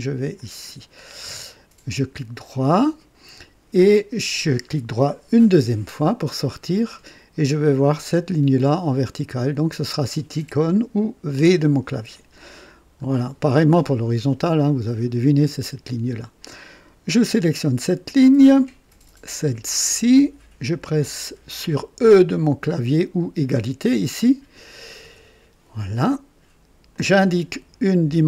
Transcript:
Je vais ici. Je clique droit et je clique droit une deuxième fois pour sortir et je vais voir cette ligne-là en verticale. Donc ce sera Shift icône ou V de mon clavier. Voilà, pareillement pour l'horizontale, hein, vous avez deviné, c'est cette ligne-là. Je sélectionne cette ligne, celle-ci, je presse sur E de mon clavier ou égalité ici. Voilà, j'indique une dimension